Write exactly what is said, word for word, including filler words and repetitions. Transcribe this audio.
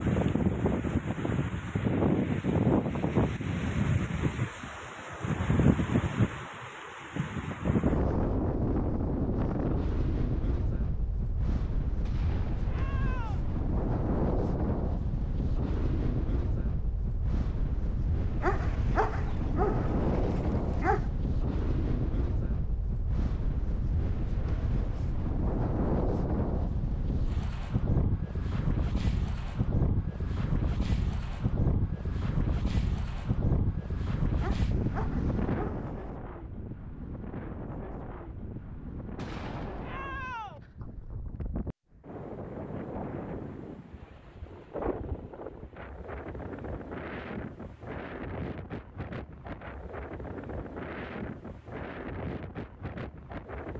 (no speech)